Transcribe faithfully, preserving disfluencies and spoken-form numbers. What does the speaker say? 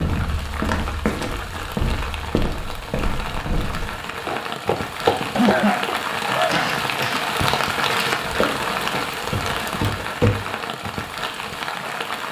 (no speech)